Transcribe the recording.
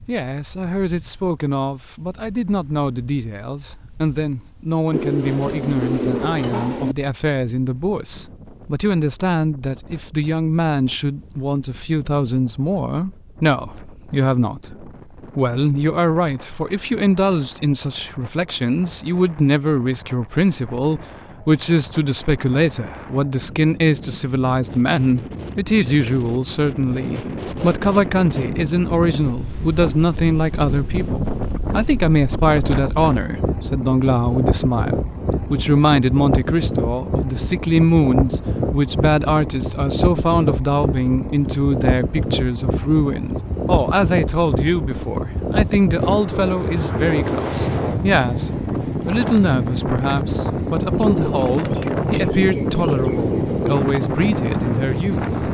Yes, I heard it spoken of, but I did not know the details. And then, no one can be more ignorant than I am of the affairs in the Bourse. But you understand that if the young man should want a few thousands more—" "No, you have not." "Well, you are right, for if you indulged in such reflections you would never risk your principal, which is to the speculator what the skin is to civilized men. It is usual, certainly, but Cavalcanti is an original who does nothing like other people." "I think I may aspire to that honor," said Danglars with a smile, which reminded Monte Cristo of the sickly moons which bad artists are so fond of daubing into their pictures of ruins. "Oh, as I told you before, I think the old fellow is very close." "Yes, a little nervous, perhaps, but upon the whole he appeared tolerable, always breathed in their youth."